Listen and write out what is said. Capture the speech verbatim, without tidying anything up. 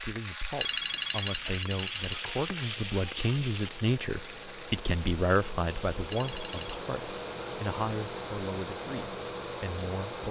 feeling a pulse, unless they know that according as the blood changes its nature, it can be rarefied by the warmth of the heart in a higher or lower degree, and more or